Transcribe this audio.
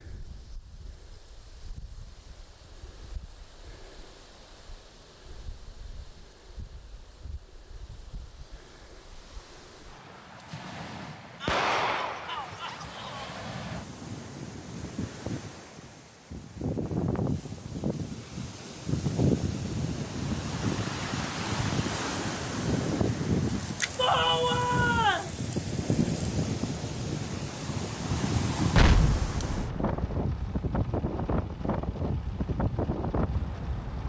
(no speech)